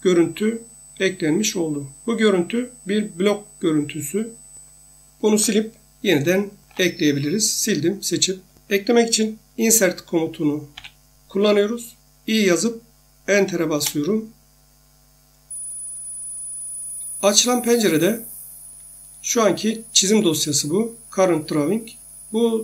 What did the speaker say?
görüntü eklenmiş oldu. Bu görüntü bir blok görüntüsü. Bunu silip yeniden ekleyebiliriz. Sildim, seçip. Eklemek için insert komutunu kullanıyoruz. i yazıp enter'e basıyorum. Açılan pencerede şu anki çizim dosyası bu. Current Drawing. Bu